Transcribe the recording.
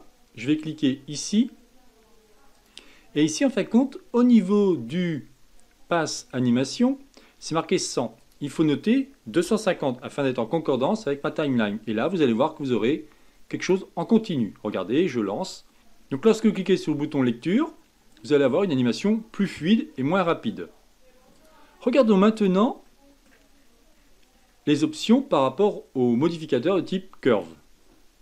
je vais cliquer ici. Et ici, en fin de compte, au niveau du pass animation, c'est marqué 100. Il faut noter 250 afin d'être en concordance avec ma timeline. Et là, vous allez voir que vous aurez quelque chose en continu. Regardez, je lance. Donc lorsque vous cliquez sur le bouton lecture, vous allez avoir une animation plus fluide et moins rapide. Regardons maintenant les options par rapport aux modificateurs de type curve.